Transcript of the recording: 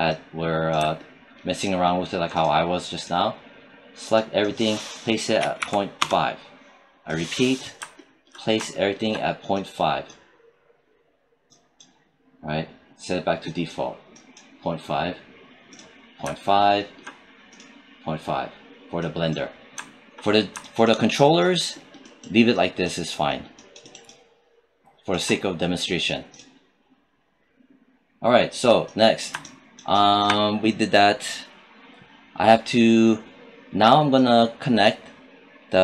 we're messing around with it like how I was just now. Select everything, place it at 0.5. I repeat, place everything at 0.5. Right, set it back to default. 0.5, 0.5, 0.5 for the blender. For the controllers, leave it like this is fine, for the sake of demonstration. Alright, so next, we did that. I have to, now I'm gonna connect